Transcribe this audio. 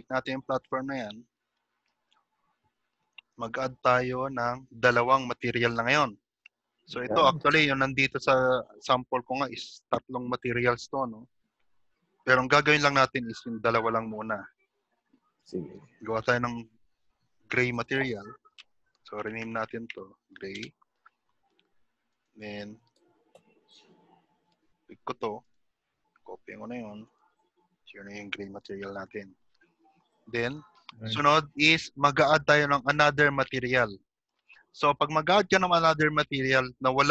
natin yung platform na yan, mag-add tayo ng 2 material na ngayon. So ito actually yung nandito sa sample ko nga is 3 materials to, no? Pero ang gagawin lang natin is yung 2 lang muna. Sige. Gawa tayo ng gray material. So rename natin to gray. Then pick ko to. Copy ko na yun. Share na yung gray material natin. Then sunod is mag-a-add tayo ng another material. So pag mag-a-add ka ng another material na wala